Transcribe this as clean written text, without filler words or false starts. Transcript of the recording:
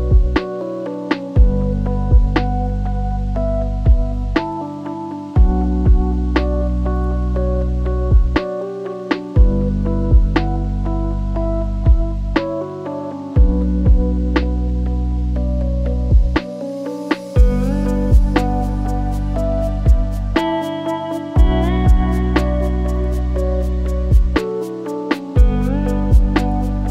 (no speech)